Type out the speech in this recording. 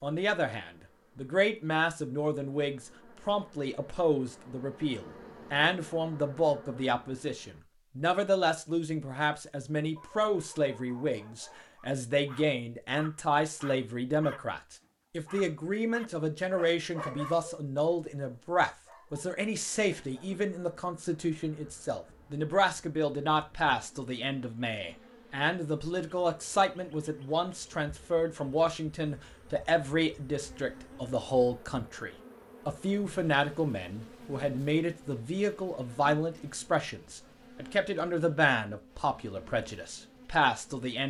On the other hand, the great mass of Northern Whigs promptly opposed the repeal, and formed the bulk of the opposition, nevertheless losing perhaps as many pro-slavery Whigs as they gained anti-slavery Democrats. If the agreement of a generation could be thus annulled in a breath, was there any safety even in the Constitution itself? The Nebraska bill did not pass till the end of May, and the political excitement was at once transferred from Washington to every district of the whole country. A few fanatical men, who had made it the vehicle of violent expressions, had kept it under the ban of popular prejudice. Passed till the end